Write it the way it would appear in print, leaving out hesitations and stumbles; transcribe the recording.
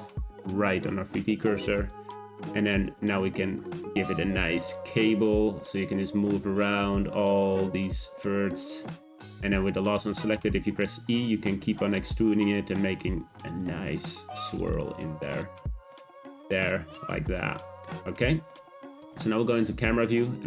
right on our 3D cursor. And then now we can give it a nice cable, so you can just move around all these verts. And then with the last one selected, if you press E, you can keep on extruding it and making a nice swirl in there. There, like that. Okay. So now we'll go into camera view.